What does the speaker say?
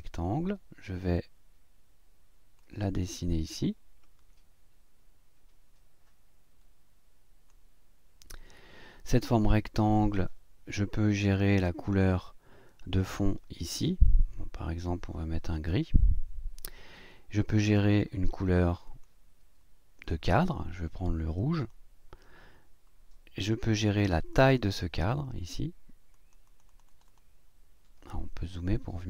rectangle, je vais la dessiner ici. Cette forme rectangle, je peux gérer la couleur de fond ici. Bon, par exemple, on va mettre un gris. Je peux gérer une couleur de cadre, je vais prendre le rouge. Je peux gérer la taille de ce cadre ici. On peut zoomer pour